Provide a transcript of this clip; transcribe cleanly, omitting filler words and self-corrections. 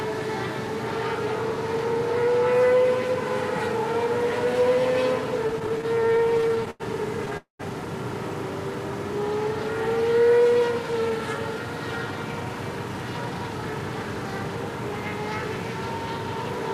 (no speech)